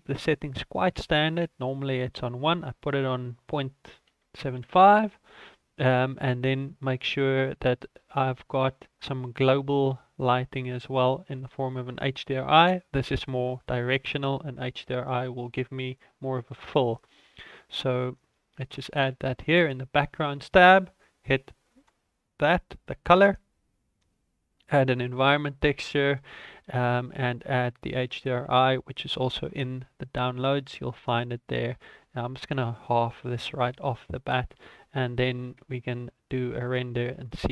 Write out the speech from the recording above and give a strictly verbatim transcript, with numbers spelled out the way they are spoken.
the settings quite standard. Normally it's on one. I put it on zero point seven five, um, and then make sure that I've got some global lighting as well in the form of an H D R I. This is more directional, and H D R I will give me more of a fill. So let's just add that here in the backgrounds tab, hit that, the color, add an environment texture, um, and add the H D R I, which is also in the downloads. You'll find it there. Now I'm just going to half this right off the bat, and then we can do a render and see